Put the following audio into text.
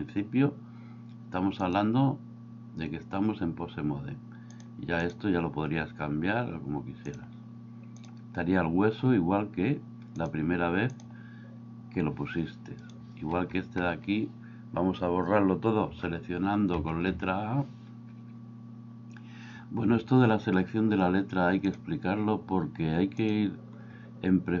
principio estamos hablando de que estamos en pose mode. Y ya esto ya lo podrías cambiar como quisieras. Estaría el hueso igual que la primera vez que lo pusiste. Igual que este de aquí. Vamos a borrarlo todo seleccionando con letra A. Bueno, esto de la selección de la letra hay que explicarlo porque hay que ir en